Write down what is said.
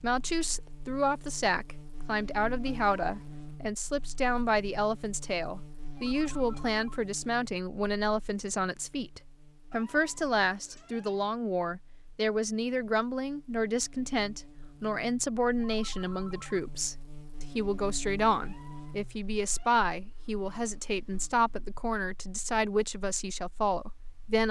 Malchus threw off the sack, climbed out of the howdah, and slipped down by the elephant's tail, the usual plan for dismounting when an elephant is on its feet. From first to last, through the long war, there was neither grumbling, nor discontent, nor insubordination among the troops. He will go straight on. If he be a spy, he will hesitate and stop at the corner to decide which of us he shall follow.